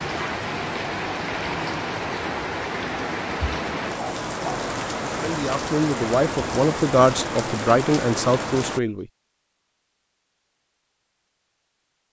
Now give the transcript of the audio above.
Spent the afternoon with the wife of one of the guards of the Brighton and South Coast Railway.